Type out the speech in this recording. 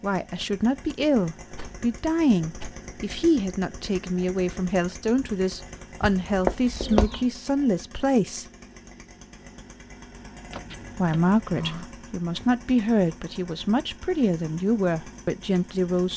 Why, I should not be ill, be dying, if he had not taken me away from Hellstone to this unhealthy, smoky, sunless place. Why, Margaret, you must not be hurt, but he was much prettier than you were, but gently rose